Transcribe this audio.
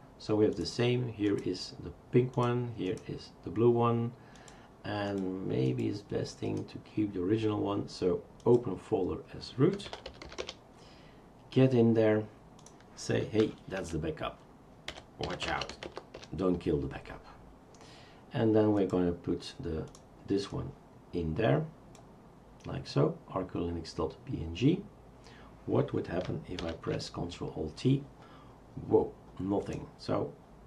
So we have the same. Here is the pink one, here is the blue one, and maybe it's best thing to keep the original one. So open folder as root, get in there, say, hey, that's the backup, watch out, don't kill the backup. And then we're going to put this one in there, like so, arcolinux.png. What would happen if I press Ctrl-Alt-T? Whoa, nothing. So